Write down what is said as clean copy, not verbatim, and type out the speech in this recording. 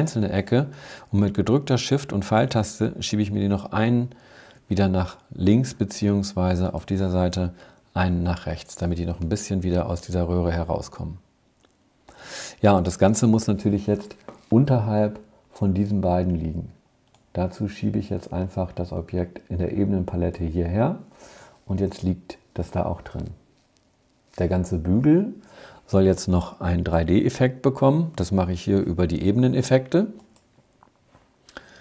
einzelne Ecke und mit gedrückter Shift- und Pfeiltaste schiebe ich mir die noch einen wieder nach links bzw. auf dieser Seite einen nach rechts, damit die noch ein bisschen wieder aus dieser Röhre herauskommen. Ja, und das Ganze muss natürlich jetzt unterhalb von diesen beiden liegen. Dazu schiebe ich jetzt einfach das Objekt in der Ebenenpalette hierher und jetzt liegt das da auch drin. Der ganze Bügel soll jetzt noch einen 3D-Effekt bekommen. Das mache ich hier über die Ebeneneffekte.